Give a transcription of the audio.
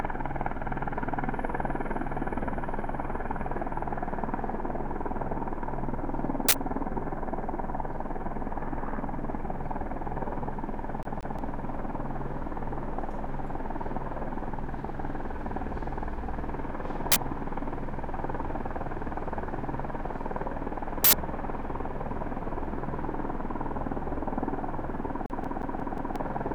(no speech)